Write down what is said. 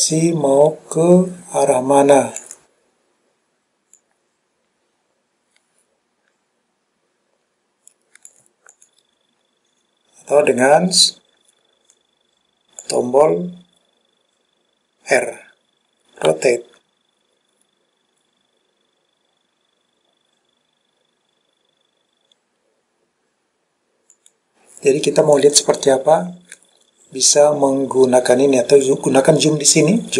mau ke arah mana? Atau dengan tombol R, rotate. Jadi kita mau lihat seperti apa, bisa menggunakan ini atau gunakan zoom di sini.